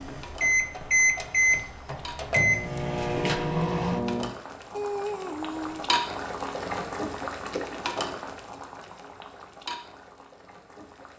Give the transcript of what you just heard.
(no speech)